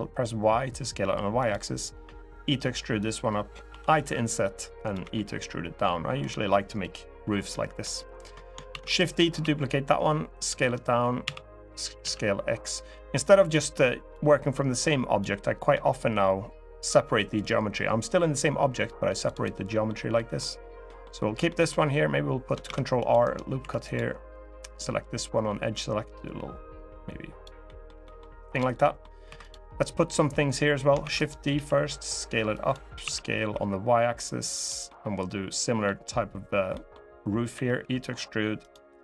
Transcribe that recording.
press Y to scale it on the Y-axis, E to extrude this one up, I to inset, and E to extrude it down. I usually like to make roofs like this. Shift D to duplicate that one, scale it down, scale X. Instead of just working from the same object, I quite often now separate the geometry. I'm still in the same object, but I separate the geometry like this. So we'll keep this one here. Maybe we'll put Control R, loop cut here. Select this one on edge select, do a little maybe thing like that. Let's put some things here as well. Shift D first, scale it up, scale on the Y-axis, and we'll do similar type of roof here. E to extrude,